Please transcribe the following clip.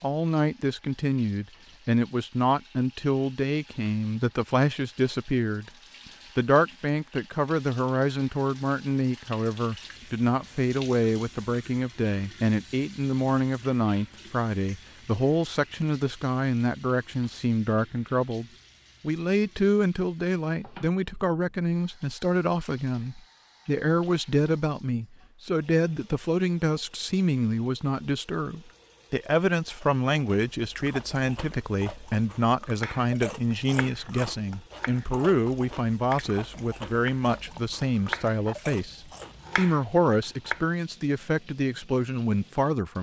All night this continued, and it was not until day came that the flashes disappeared. The dark bank that covered the horizon toward Martinique, however, did not fade away with the breaking of day, and at 8 in the morning of the 9th, Friday, the whole section of the sky in that direction seemed dark and troubled. We lay to until daylight, then we took our reckonings and started off again. The air was dead about me, so dead that the floating dust seemingly was not disturbed. The evidence from language is treated scientifically and not as a kind of ingenious guessing. In Peru we find vases with very much the same style of face. Lemur Horus experienced the effect of the explosion when farther from